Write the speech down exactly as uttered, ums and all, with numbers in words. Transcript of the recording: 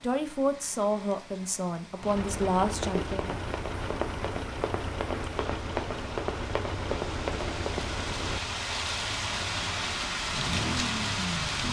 Doryforth saw her concern upon this last jumping.